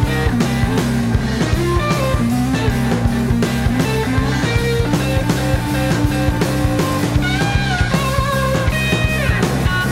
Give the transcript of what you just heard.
(no speech)